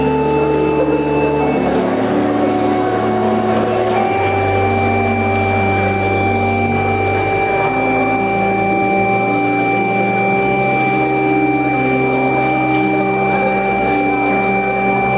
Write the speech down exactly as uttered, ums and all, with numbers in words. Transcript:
(no speech)